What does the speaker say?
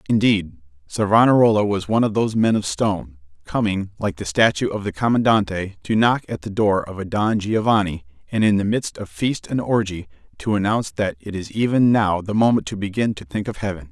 Indeed, Savonarola was one of those men of stone, coming, like the statue of the Commandante, to knock at the door of a Don Giovanni, and in the midst of feast and orgy, to announce that it is even now the moment to begin to think of heaven.